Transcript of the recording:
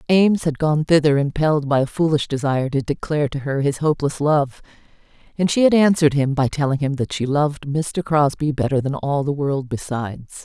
Ames had gone thither impelled by a foolish desire to declare to her his hopeless love, and she had answered him by telling him that she loved Mr. Crosby better than all the world besides.